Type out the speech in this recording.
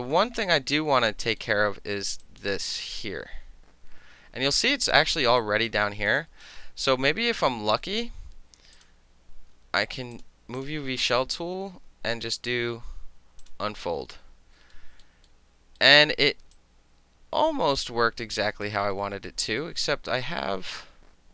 One thing I do want to take care of is this here. And you'll see it's actually already down here. So maybe if I'm lucky, I can move UV shell tool and just do unfold. And it almost worked exactly how I wanted it to, except I have